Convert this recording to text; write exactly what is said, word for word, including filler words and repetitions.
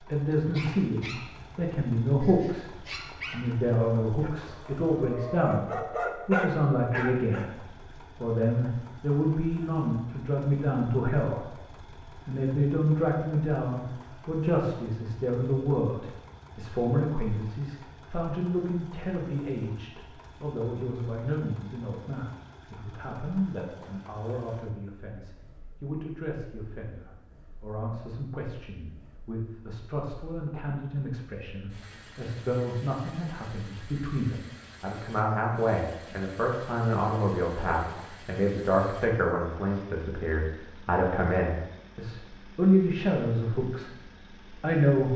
If there's no ceiling, there can be no hooks, and if there are no hooks, it all breaks down, which is unlikely again, for then there would be none to drag me down to hell. And if they don't drag me down, what justice is there in the world? His former acquaintances found him looking terribly aged, although he was by no means an old man. It would happen that an hour after the offense he would address the offender, or answer some question, with as trustful and candid an expression as though nothing had happened between them. I'd come out halfway, and the first time an automobile passed and made the dark thicker when flames disappeared, I'd have come in. Yes, only the shadows of hooks. I know